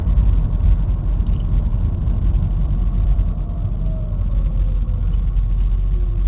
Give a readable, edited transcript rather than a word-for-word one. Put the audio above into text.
(no speech)